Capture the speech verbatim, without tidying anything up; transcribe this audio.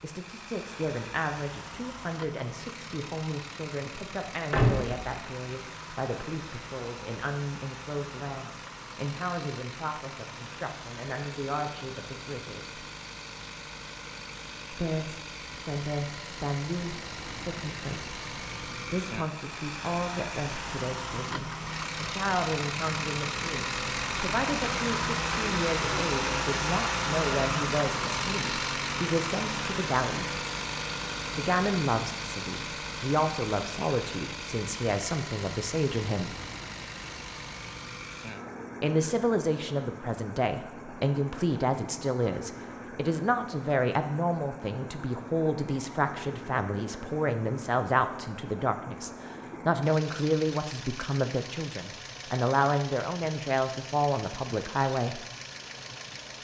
The statistics give an average of two hundred sixty homeless children picked up annually at that period by the police patrols in unenclosed lands, in houses in process of construction, and under the arches of the bridges. There's Santa Salud circumstance. This constitutes all the rest to those children. A child was encountered in the street, provided that he is sixteen years of age and did not know where he was to sleep. He was sent to the galleys. The gamin loves the city. He also loves solitude, since he has something of the sage in him. In the civilization of the present day, incomplete as it still is, it is not a very abnormal thing to behold these fractured families pouring themselves out into the darkness, not knowing clearly what has become of their children, and allowing their own entrails to fall on the public highway.